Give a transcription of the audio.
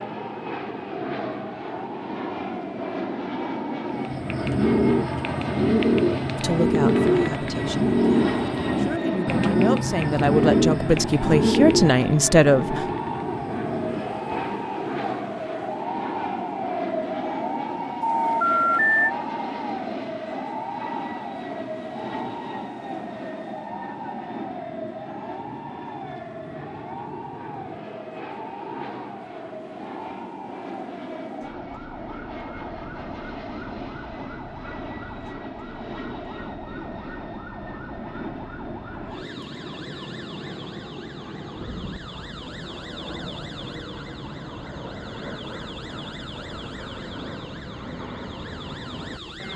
To look out for a habitation. Surely you got my note saying that I would let Joe Kubitsky play here tonight instead of...